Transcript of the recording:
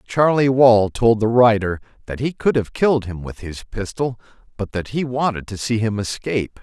Charlie Wall told the writer that he could have killed him with his pistol, but that he wanted to see him escape.